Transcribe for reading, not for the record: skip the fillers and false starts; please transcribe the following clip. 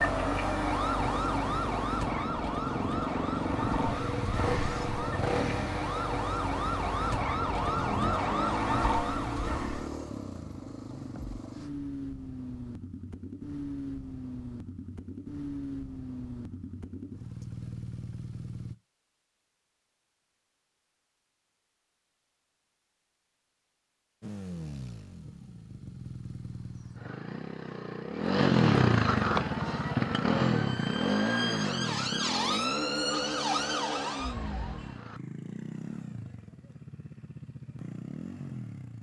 (no speech)